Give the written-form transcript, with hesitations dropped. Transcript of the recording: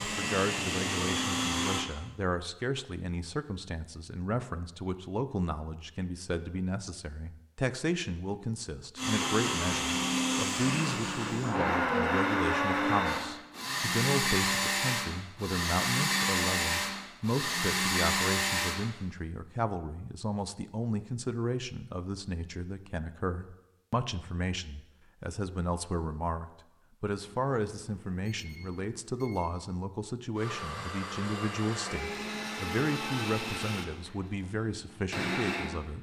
With regard to the regulations in militia, there are scarcely any circumstances in reference to which local knowledge can be said to be necessary. Taxation will consist, in a great measure, of duties which will be involved in the regulation of commerce. The general face of the country, whether mountainous or level, most fit to the operations of infantry or cavalry, is almost the only consideration of this nature that can occur. Much information, as has been elsewhere remarked, but as far as this information relates to the laws and local situation of each individual state, a very few representatives would be very sufficient vehicles of it.